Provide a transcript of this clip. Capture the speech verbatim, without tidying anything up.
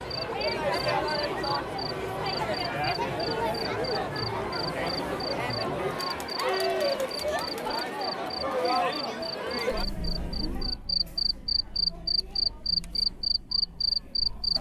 (no speech)